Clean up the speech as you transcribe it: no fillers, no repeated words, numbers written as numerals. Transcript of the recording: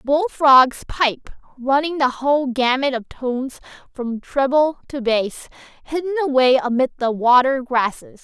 Bullfrog's pipe, running the whole gamut of tones from treble to bass, hidden away amid the water grasses.